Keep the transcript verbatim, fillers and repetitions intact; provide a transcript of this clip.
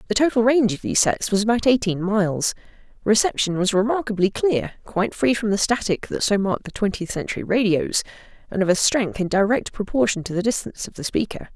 The total range of these sets was about eighteen miles. Reception was remarkably clear, quite free from the static that so marked the twentieth century radios, and of a strength in direct proportion to the distance of the speaker.